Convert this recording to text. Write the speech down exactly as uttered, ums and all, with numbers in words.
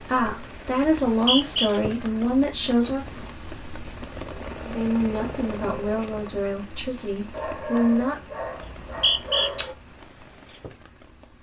Ah, that is a long story, and one that shows our they knew nothing about railroads or electricity, were not